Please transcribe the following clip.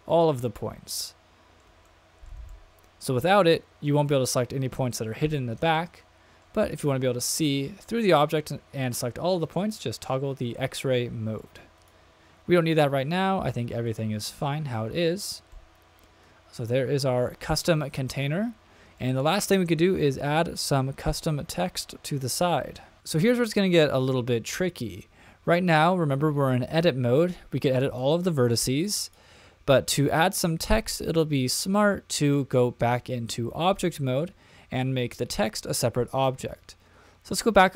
all of the points. So without it, you won't be able to select any points that are hidden in the back. But if you want to be able to see through the object and select all of the points, just toggle the X-ray mode. We don't need that right now. I think everything is fine how it is. So there is our custom container. And the last thing we could do is add some custom text to the side. So here's where it's going to get a little bit tricky. Right now, remember, we're in edit mode. We could edit all of the vertices. But to add some text, it'll be smart to go back into object mode and make the text a separate object. So let's go back